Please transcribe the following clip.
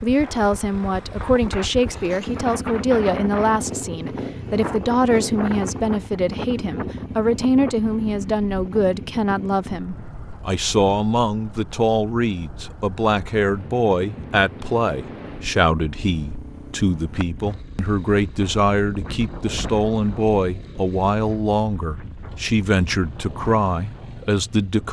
Lear tells him what, according to Shakespeare, he tells Cordelia in the last scene, that if the daughters whom he has benefited hate him, a retainer to whom he has done no good cannot love him. I saw among the tall reeds a black-haired boy at play, shouted he to the people. In her great desire to keep the stolen boy a while longer, she ventured to cry as the